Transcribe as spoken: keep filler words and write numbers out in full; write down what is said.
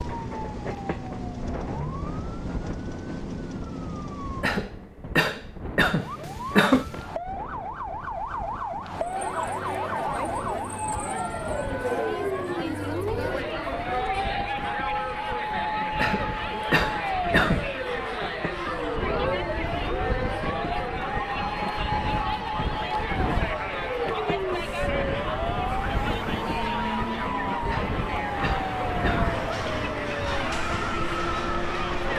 (no speech)